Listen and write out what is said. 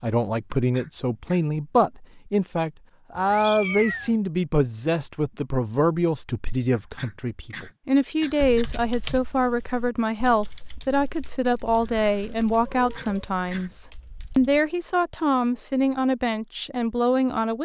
I don't like putting it so plainly, but, in fact, they seem to be possessed with the proverbial stupidity of country people. In a few days I had so far recovered my health that I could sit up all day and walk out sometimes. And there he saw Tom sitting on a bench and blowing on a